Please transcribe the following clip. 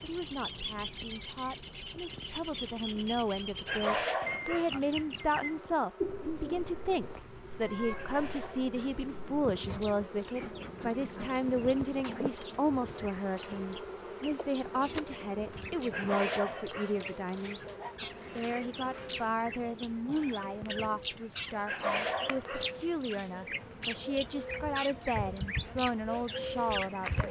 but he was not past being taught, and his troubles had done him no end of good, for they had made him doubt himself and begin to think, so that he had come to see that he had been foolish as well as wicked. By this time the wind had increased almost to a hurricane, and as they had often to head it, it was no joke for either of the Diamonds. Ere he got farther, the moonlight in the loft was darkened. It was peculiar enough, for she had just got out of bed and thrown an old shawl about her.